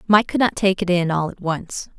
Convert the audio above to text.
Mike could not take it in all at once.